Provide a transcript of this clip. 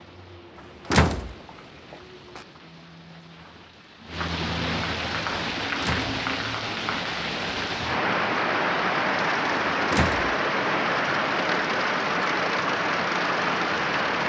(no speech)